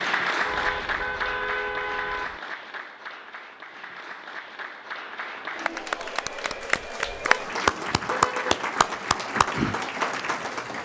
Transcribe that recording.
(no speech)